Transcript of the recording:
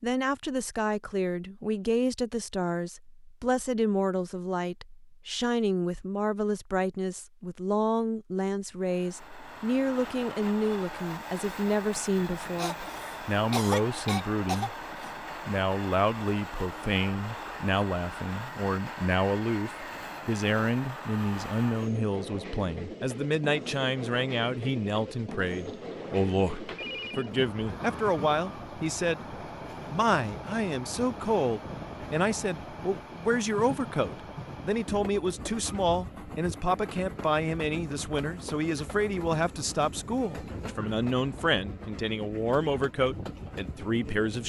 Then after the sky cleared, we gazed at the stars, blessed immortals of light, shining with marvelous brightness, with long lance rays, near-looking and new-looking, as if never seen before. Now morose and brooding, now loudly profane, now laughing, or now aloof, his errand in these unknown hills was plain. As the midnight chimes rang out, he knelt and prayed, "O Lord, forgive me." After a while, he said, "My, I am so cold." And I said, "Well, where's your overcoat?" Then he told me it was too small, and his papa can't buy him any this winter, so he is afraid he will have to stop school. From an unknown friend, containing a warm overcoat and 3 pairs of